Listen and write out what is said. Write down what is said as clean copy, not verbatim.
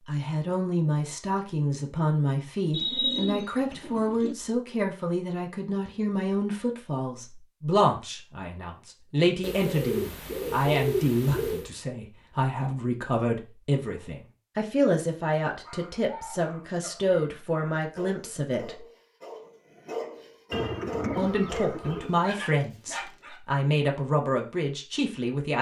I had only my stockings upon my feet, and I crept forward so carefully that I could not hear my own footfalls. "Blanche," I announced. "Lady Enterdean, I am delighted to say I have recovered everything." I feel as if I ought to tip some custode for my glimpse of it. And in talking to my friends, I made up a rubber of bridge chiefly with the